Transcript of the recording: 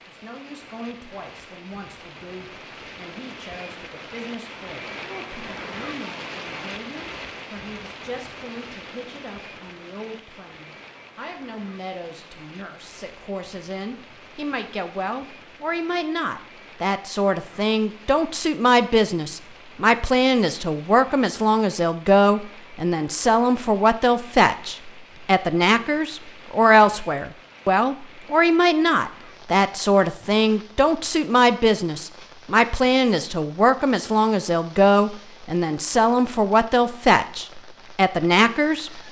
It's no use going twice when once would do, and he chose to get business full. Poor Peter Pan never could have made it, for he was just going to hitch it up on the old pony. I have no meadows to nurse sick horses in. He might get well, or he might not. That sort of thing don't suit my business. My plan is to work 'em as long as they'll go, and then sell 'em for what they'll fetch, at the knackers or elsewhere. Well, or he might not. That sort of thing don't suit my business. My plan is to work 'em as long as they'll go, and then sell 'em for what they'll fetch, at the knackers